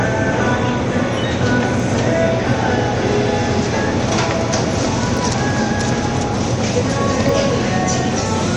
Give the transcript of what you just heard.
(no speech)